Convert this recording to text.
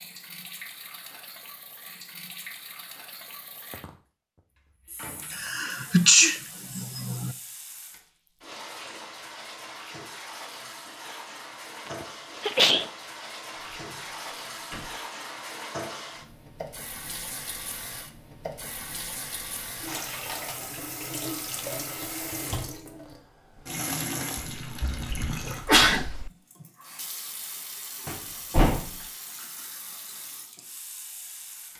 (no speech)